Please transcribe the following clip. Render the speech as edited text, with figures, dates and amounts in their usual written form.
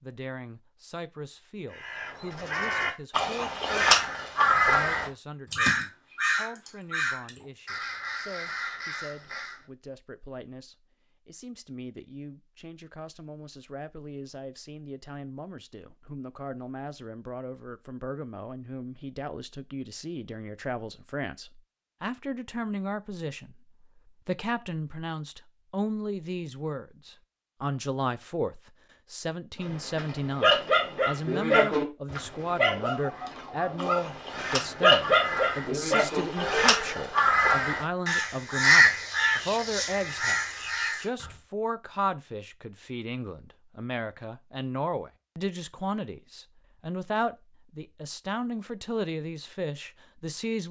the daring Cypress Field, who had risked his whole fortune to promote this undertaking, called for a new bond issue. "Sir," he said, with desperate politeness, "it seems to me that you change your costume almost as rapidly as I have seen the Italian mummers do, whom the Cardinal Mazarin brought over from Bergamo, and whom he doubtless took you to see during your travels in France." After determining our position, the captain pronounced only these words: "On July 4th, 1779, as a member of the squadron under Admiral D'Estaing that assisted in the capture of the island of Grenada, if all their eggs hatched, just 4 codfish could feed England, America, and Norway, prodigious quantities, and without the astounding fertility of these fish, the seas